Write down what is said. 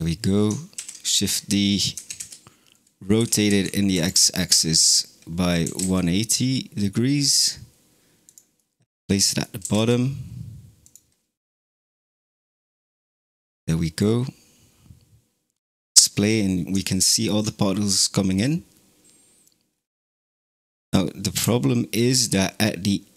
There we go. Shift D, rotate it in the x-axis by 180 degrees. Place it at the bottom. There we go. Display, and we can see all the particles coming in. Now the problem is that at the